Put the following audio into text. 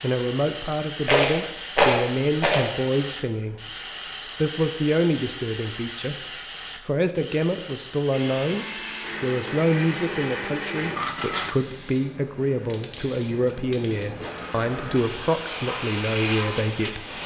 In a remote part of the building, there were men and boys singing. This was the only disturbing feature, for as the gamut was still unknown, there was no music in the country which could be agreeable to a European ear, and to approximately know where they get.